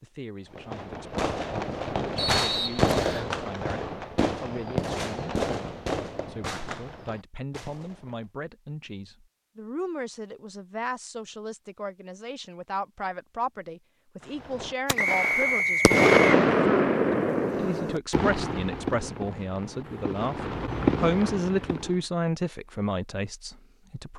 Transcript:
the theories which I have expressed are really extreme, so practical that I depend upon them for my bread and cheese. The rumor said it was a vast socialistic organization without private property, with equal sharing of all privileges. Easy to express the inexpressible, he answered with a laugh. Holmes is a little too scientific for my tastes. It